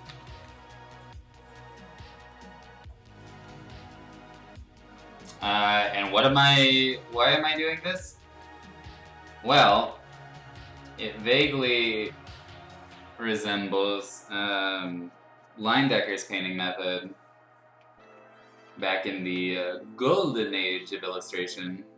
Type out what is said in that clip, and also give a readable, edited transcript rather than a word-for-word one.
And why am I doing this? Well, it vaguely resembles Leindecker's painting method back in the golden age of illustration.